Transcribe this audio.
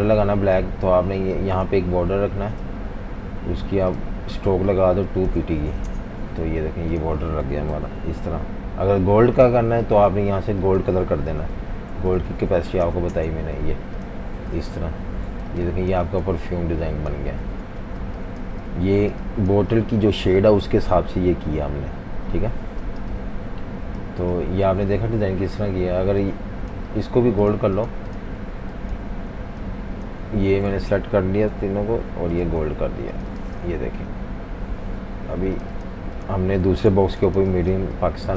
लगाना ब्लैक, तो आपने यहाँ पे एक बॉर्डर रखना है, उसकी आप स्ट्रोक लगा दो 2 pt की। तो ये देखें ये बॉर्डर लग गया हमारा इस तरह। अगर गोल्ड का करना है तो आपने यहाँ से गोल्ड कलर कर देना है। गोल्ड की कैपेसिटी आपको बताई मैंने, ये इस तरह। ये देखें ये आपका परफ्यूम डिज़ाइन बन गया। ये बोतल की जो शेड है उसके हिसाब से ये किया हमने, ठीक है। तो ये आपने देखा डिज़ाइन किस तरह किया। अगर इसको भी गोल्ड कर लो, ये मैंने सेलेक्ट कर लिया तीनों को और ये गोल्ड कर दिया। ये देखें अभी हमने दूसरे बॉक्स के ऊपर मेड इन पाकिस्तान